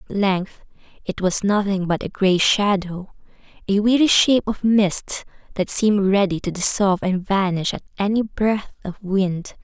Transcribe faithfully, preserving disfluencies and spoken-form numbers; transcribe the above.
length, it was nothing but a grey shadow, a weary shape of mist that seemed ready to dissolve and vanish at any breath of wind.